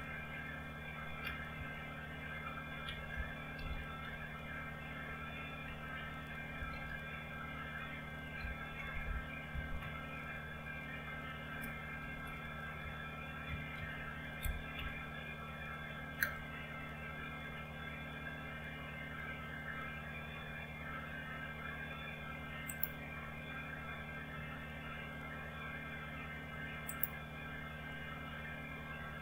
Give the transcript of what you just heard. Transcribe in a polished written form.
(no speech)